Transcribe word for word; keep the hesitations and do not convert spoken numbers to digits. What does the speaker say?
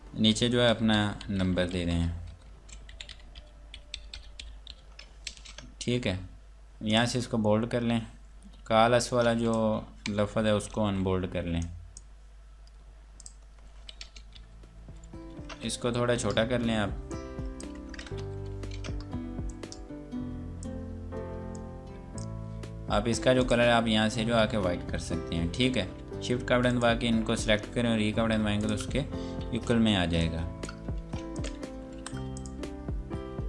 नीचे जो है अपना नंबर दे रहे हैं, ठीक है। यहाँ से इसको बोल्ड कर लें, कालस वाला जो लफ्ज़ है उसको अनबोल्ड कर लें, इसको थोड़ा छोटा कर लें आप। आप इसका जो कलर है आप यहाँ से जो आके वाइट कर सकते हैं, ठीक है। शिफ्ट का बटन दबा के इनको सेलेक्ट करें और ई का बटन दबाएंगे तो उसके इक्वल में आ जाएगा।